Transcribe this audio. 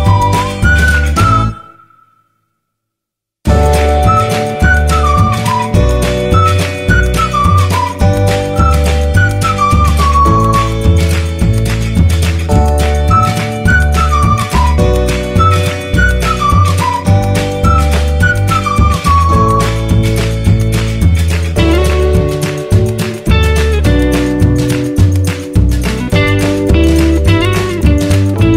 (no speech)